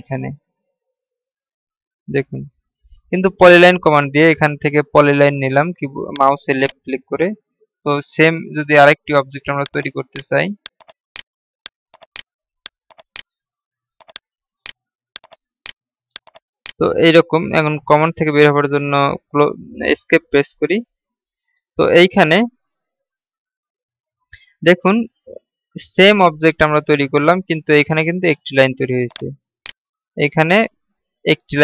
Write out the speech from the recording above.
এখানে দেখুন। কিন্তু পলিলাইন কমান্ড দিয়ে এখান থেকে পলিলাইন নিলাম কি মাউসে লেফট ক্লিক করে। তো সেম যদি আরেকটি অবজেক্ট আমরা তৈরি করতে চাই, তো এইরকম এখন কমান্ড থেকে বের হওয়ার জন্য এসকেপ প্রেস করি। তো এইখানে দেখুন সেম অবজেক্ট আমরা তৈরি করলাম, কিন্তু এখানে কিন্তু একটি লাইন তৈরি হয়েছে, এখানে একটি